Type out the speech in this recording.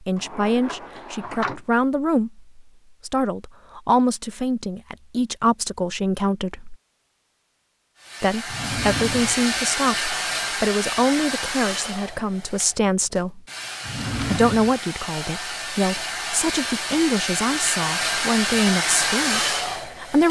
Inch by inch, she crept round the room, startled almost to fainting at each obstacle she encountered. Then everything seemed to stop, but it was only the carriage that had come to a standstill. "I don't know what you'd called it, yet such of the Englishes I saw weren't gaining enough spirit, and there